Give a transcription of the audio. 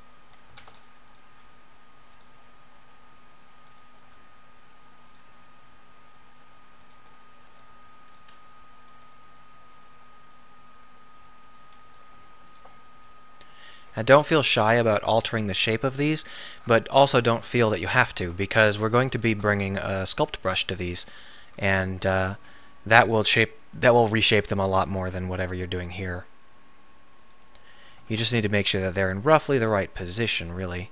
Now don't feel shy about altering the shape of these, but also don't feel that you have to, because we're going to be bringing a sculpt brush to these, and that will reshape them a lot more than whatever you're doing here. You just need to make sure that they're in roughly the right position, really.